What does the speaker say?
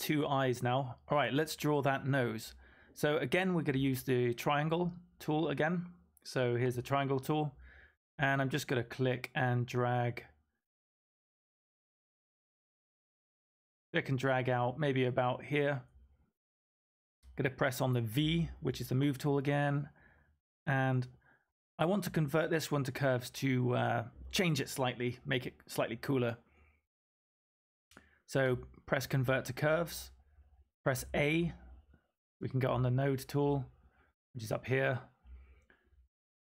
2 eyes now. All right, let's draw that nose. So again, we're going to use the triangle tool again. So here's the triangle tool, and I'm just going to click and drag. I can drag out maybe about here. Going to press on the V, which is the move tool again, and I want to convert this one to curves to change it slightly, make it slightly cooler. So press convert to curves, press A. We can go on the node tool, which is up here.